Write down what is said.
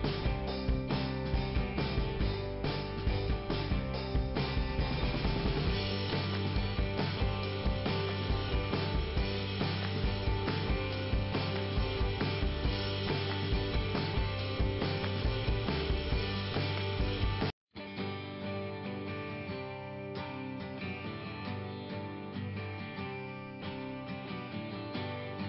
(no speech)